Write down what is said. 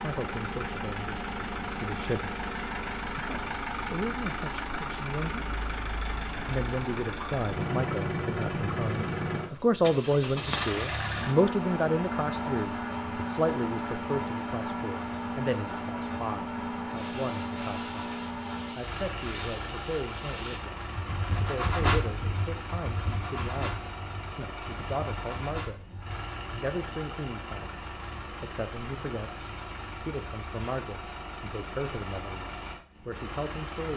I got them put to the shed. There is no such person, Yogi. And then Wendy would have cried if Michael had not been kind. Of course all the boys went to school, and most of them got into class 3, but Slightly was put first into class 4, and then into class 5, class 1 into class 5. I expect he was right, but fairies don't live long. They are so little, it took time to teach them life. Now, he has a daughter called Margaret, and every spring cleaning time, except when he forgets, Peter comes for Margaret and takes her to the Meadowlands, where she tells him stories